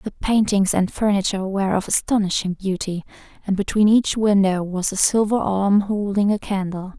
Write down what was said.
The paintings and furniture were of astonishing beauty, and between each window was a silver arm holding a candle.